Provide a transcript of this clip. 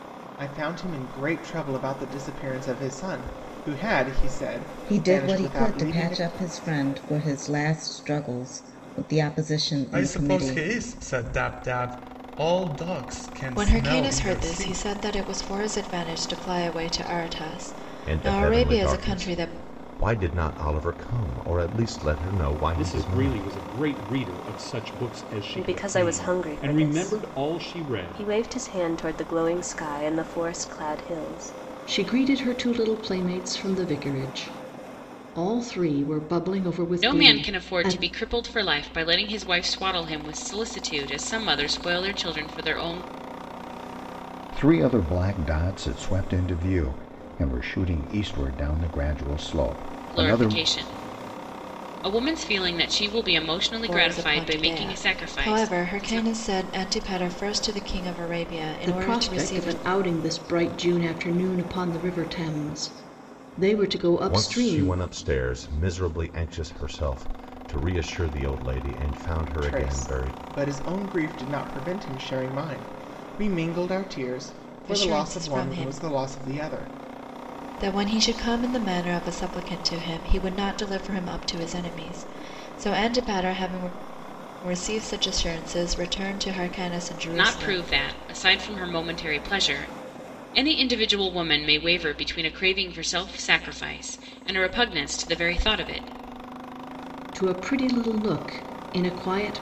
I found him in great trouble about the disappearance of his son, who had, he said, he did what he could to patch up his friend for his last struggles with the opposition in the committee. I suppose he is, said Dab-Dab. All dogs can smell. When Hyrcanus heard this, he said that it was for his advantage to fly away to Aretas. Now Arabia is a country that... Why did not Oliver come, or at least let her know why he did not? Mrs. Greeley was a great reader of such books as she could. Because I was hungry for this. And remembered all she read. He waved his hand toward the glowing sky and the forest-clad hills. She greeted her 2 little playmates from the vicarage. All 3 were bubbling over with glee. No man can afford to be crippled for life by letting his wife swaddle him with solicitude, as some mothers spoil their children for their own. 3 other black dots had swept into view and were shooting eastward down the gradual slope. Glorification. A woman's feeling that she will be emotionally gratified by making a sacrifice. However, Hyrcanus sent Antipater first to the king of Arabia in order to receive an outing this bright June afternoon upon the river Thames. They were to go upstream. Once she went upstairs, miserably anxious herself, to reassure the old lady, and found her again buried. But his own grief did not prevent him sharing mine. We mingled our tears, for the loss of one was the loss of the other. That when he should come in the manner of a supplicant to him, he would not deliver him up to his enemies. So Antipater, having received such assurances, returned to Hyrcanus in Jerusalem. Not prove that, aside from her momentary pleasure, any individual woman may waver between a craving for self-sacrifice and a repugnance to the very thought of it. To a pretty little nook in a quiet